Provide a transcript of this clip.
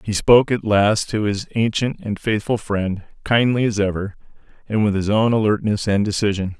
He spoke at last to his ancient and faithful friend, kindly as ever, and with his own alertness and decision.